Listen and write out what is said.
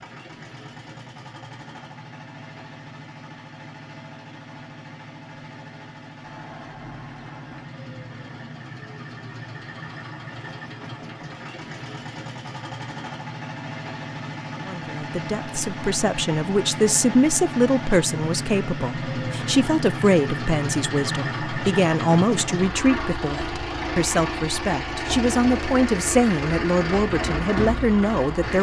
The depths of perception of which this submissive little person was capable. She felt afraid of Pansy's wisdom, began almost to retreat before it. Her self-respect, she was on the point of saying that Lord Warburton had let her know that there